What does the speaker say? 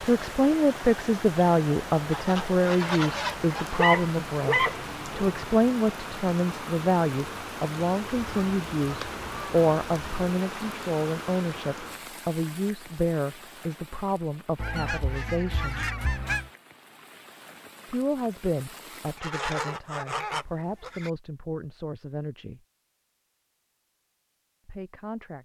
To explain what fixes the value of the temporary use is the problem of rent. To explain what determines the value of long-continued use or of permanent control and ownership of a use bearer is the problem of capitalization. Fuel has been, up to the present time, perhaps the most important source of energy. Pay contract